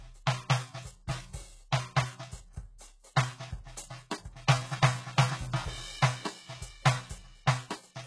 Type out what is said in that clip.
(no speech)